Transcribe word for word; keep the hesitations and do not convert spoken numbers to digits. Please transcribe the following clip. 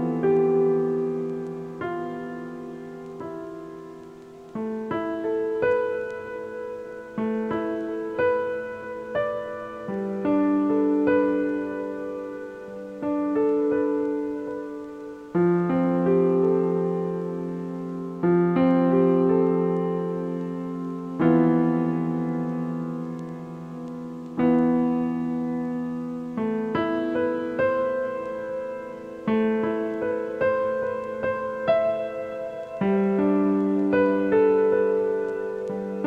(no speech)